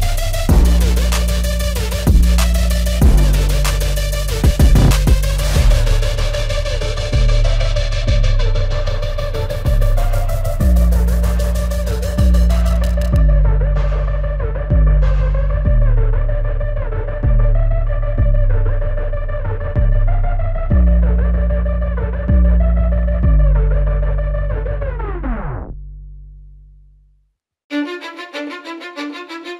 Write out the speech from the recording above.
(no speech)